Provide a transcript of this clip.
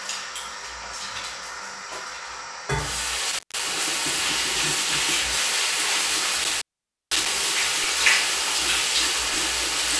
(no speech)